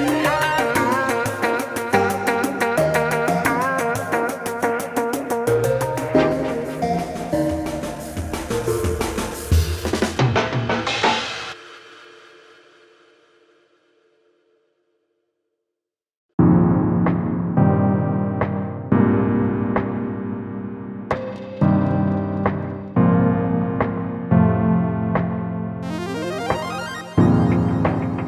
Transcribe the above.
(no speech)